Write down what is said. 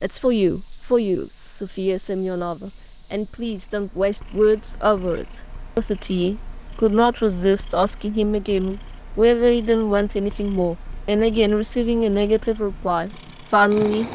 It's for you, Sofia Semyonova. And please don't waste words over it. Curiosity could not resist asking him again whether he didn't want anything more, and again receiving a negative reply. Finally,